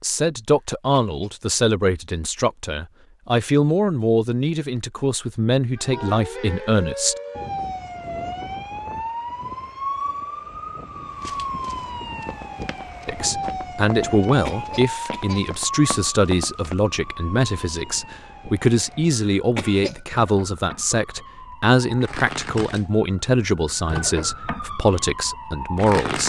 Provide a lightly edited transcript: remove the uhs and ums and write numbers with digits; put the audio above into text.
Said Dr. Arnold, the celebrated instructor, "I feel more and more the need of intercourse with men who take life in earnest." And it were well if, in the abstruser studies of logic and metaphysics, we could as easily obviate the cavils of that sect as in the practical and more intelligible sciences of politics and morals.